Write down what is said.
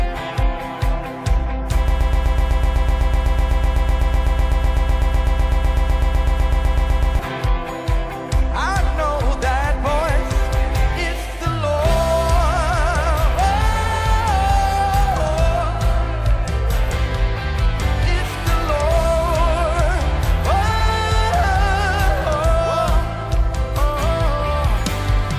(no speech)